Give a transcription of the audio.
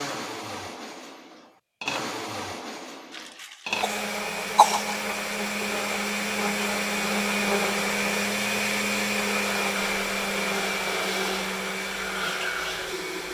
(no speech)